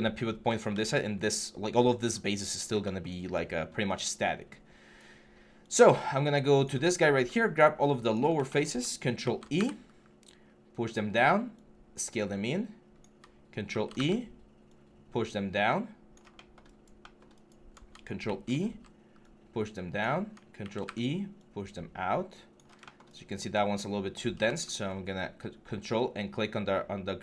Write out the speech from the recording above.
a pivot point from this side, and this, like, all of this basis is still gonna be like pretty much static. So I'm gonna go to this guy right here, grab all of the lower faces, Control E, push them down, scale them in, Control E, push them down, Control E, push them down, Control E, push them out. So you can see that one's a little bit too dense, so I'm gonna Control and click on the